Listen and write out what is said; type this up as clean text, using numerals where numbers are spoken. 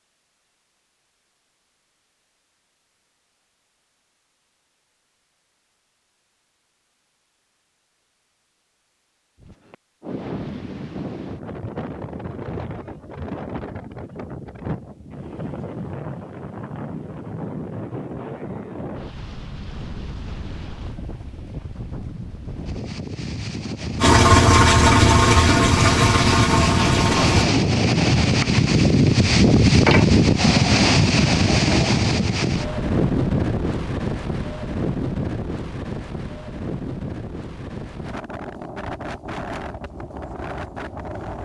(no speech)